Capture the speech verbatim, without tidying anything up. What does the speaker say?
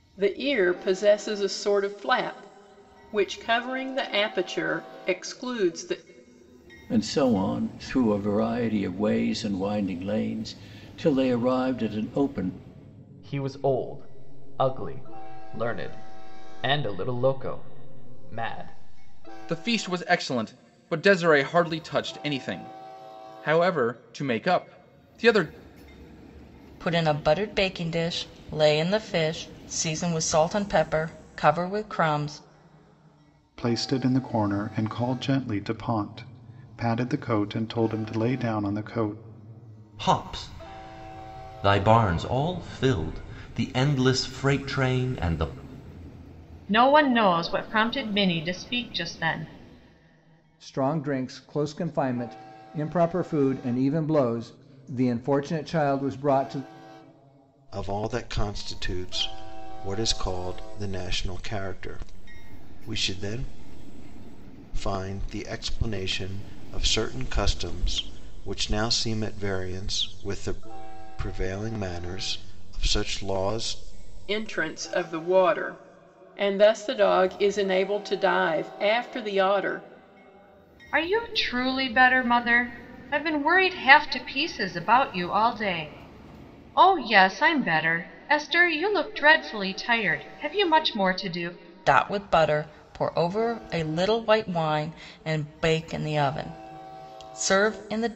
The ear possesses a sort of flap, which, covering the aperture, excludes the... And so on, through a variety of ways and winding lanes, till they arrived at an open... He was old, ugly, learned, and a little loco, mad. The feast was excellent, but Desiree hardly touched anything. However, to make up, the other... Put in a buttered baking dish, lay in the fish, season with salt and pepper, cover with crumbs, placed it in the corner and called gently to Pont, patted the coat and told him to lay down on the coat. Hops, thy barns all filled, the endless freight train and the... No one knows what prompted Minnie to speak just then. Strong drinks, close confinement, improper food, and even blows, the unfortunate child was brought to... Of all that constitutes what is called the national character, we should then find the explanation of certain customs which now seem at variance with the prevailing manners of such laws. Entrance of the water, and thus the dog is enabled to dive after the otter. Are you truly better, Mother? I've been worried half to pieces about you all day. Oh, yes, I'm better. Esther, you look dreadfully tired. Have you much more to do? Dot with butter, pour over a little white wine, and bake in the oven. Serve in the